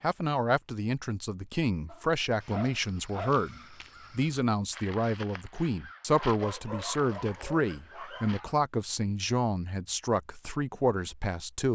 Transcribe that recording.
Half an hour after the entrance of the king, fresh acclamations were heard. These announced the arrival of the queen. Supper was to be served at 3, and the clock of St. Jean had struck 2:75.